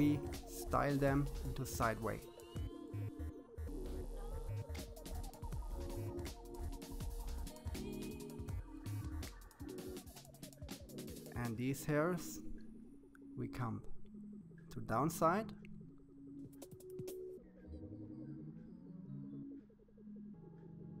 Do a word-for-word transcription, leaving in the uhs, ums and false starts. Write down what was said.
We style them into sideway. And these hairs, we come to downside.